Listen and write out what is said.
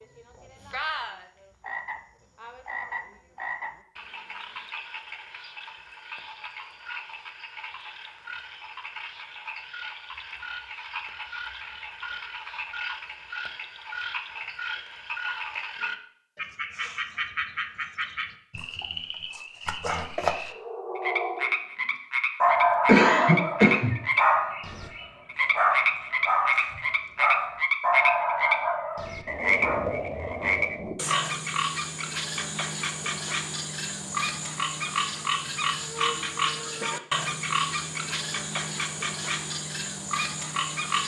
Si no quieren nada. A ver.